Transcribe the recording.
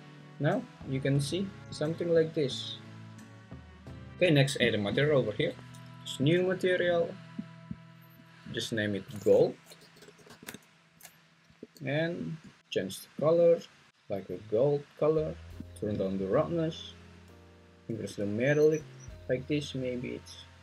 Now you can see something like this. Okay, next item material over here. It's new material. Just name it gold. And change the color like a gold color. Turn down the roughness. Increase the metallic like this. Maybe it's